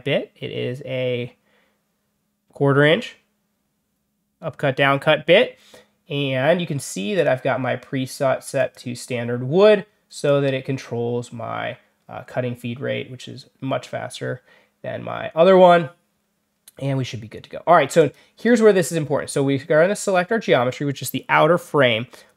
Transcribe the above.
bit. It is a 1/4 inch upcut downcut bit. And you can see that I've got my preset set to standard wood so that it controls my cutting feed rate, which is much faster than my other one. And we should be good to go. All right, so here's where this is important. So we're going to select our geometry, which is the outer frame.